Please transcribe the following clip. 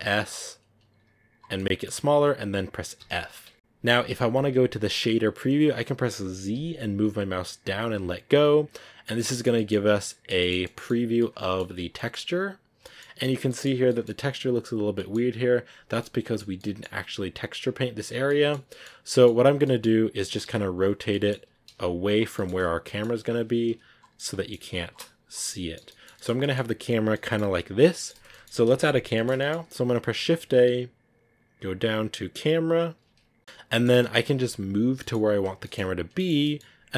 S and make it smaller, and then press F. Now, if I want to go to the shader preview, I can press Z and move my mouse down and let go. And this is going to give us a preview of the texture. And you can see here that the texture looks a little bit weird here. That's because we didn't actually texture paint this area. So what I'm going to do is just kind of rotate it away from where our camera is going to be so that you can't see it. So I'm going to have the camera kind of like this. So let's add a camera now. So I'm going to press Shift A, go down to camera, and then I can just move to where I want the camera to be.